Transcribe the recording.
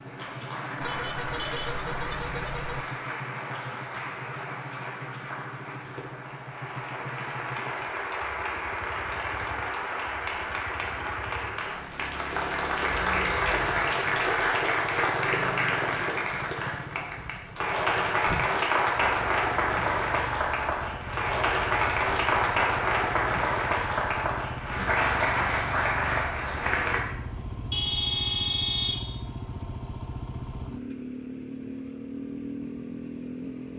(no speech)